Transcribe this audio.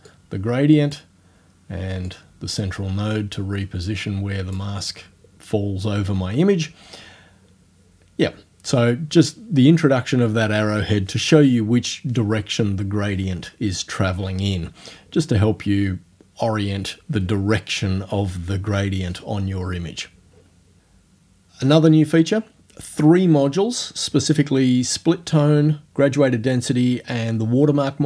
the gradient and the central node to reposition where the mask falls over my image. Yeah, so just the introduction of that arrowhead to show you which direction the gradient is traveling in, just to help you orient the direction of the gradient on your image. Another new feature, 3 modules, specifically split tone, graduated density, and the watermark